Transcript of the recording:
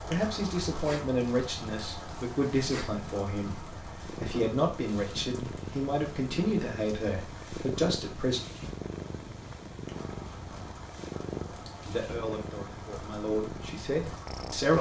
Perhaps his disappointment and wretchedness were good discipline for him. If he had not been wretched, he might have continued to hate her, but just at present. The Earl of Dorincourt, my lord, she said. Sarah